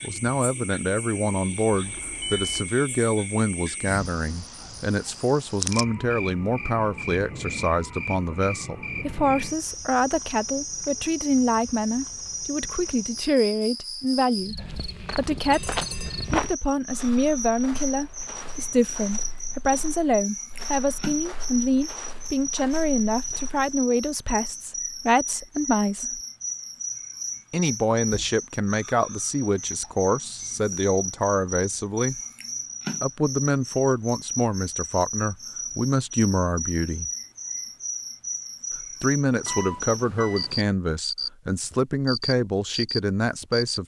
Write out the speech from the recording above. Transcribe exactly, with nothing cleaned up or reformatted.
It was now evident to everyone on board that a severe gale of wind was gathering, and its force was momentarily more powerfully exercised upon the vessel. If horses or other cattle were treated in like manner, they would quickly deteriorate in value. But the cat, looked upon as a mere vermin killer, is different. Her presence alone, however skinny and lean, being generally enough to frighten away those pests, rats and mice. "Any boy in the ship can make out the sea witch's course," said the old tar evasively. "Up with the men forward once more, Mister Faulkner. We must humour our beauty." Three minutes would have covered her with canvas, and slipping her cable she could in that space of